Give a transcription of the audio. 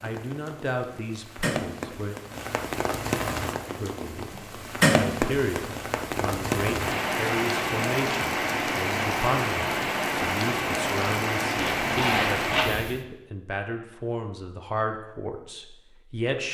I do not doubt these pebbles were at a period on the great Aquarius Formation was deposited beneath the surrounding sea. These are the jagged and battered forms of the hard quartz, yet